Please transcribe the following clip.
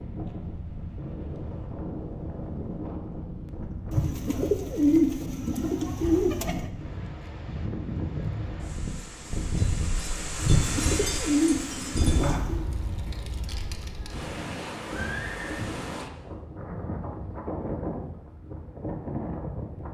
(no speech)